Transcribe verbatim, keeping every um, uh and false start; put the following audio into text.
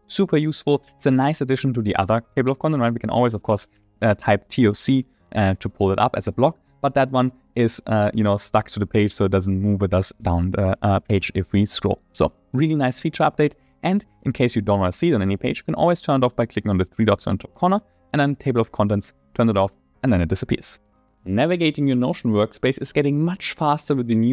super useful. It's a nice addition to the other table of content, right? We can always, of course, uh, type T O C uh, to pull it up as a block, but that one is, uh, you know, stuck to the page, so it doesn't move with us down the uh, page if we scroll. So really nice feature update. And in case you don't want to see it on any page, you can always turn it off by clicking on the three dots on the top corner, and then table of contents, turn it off, and then it disappears. Navigating your Notion workspace is getting much faster with the new